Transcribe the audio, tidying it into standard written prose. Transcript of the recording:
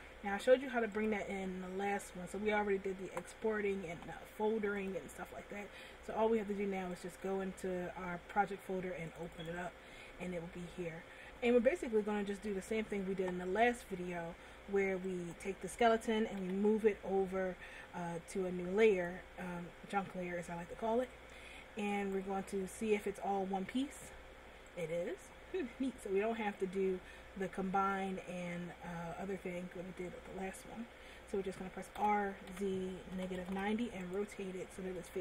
Now I showed you how to bring that in the last one, so we already did the exporting and foldering and stuff like that. So all we have to do now is just go into our project folder and open it up, and it will be here. And we're basically going to just do the same thing we did in the last video, where we take the skeleton and we move it over to a new layer, junk layer as I like to call it, and we're going to see if it's all one piece. It is. Neat. So we don't have to do the combine and other thing that we did with the last one. So we're just going to press RZ -90 and rotate it so that it's facing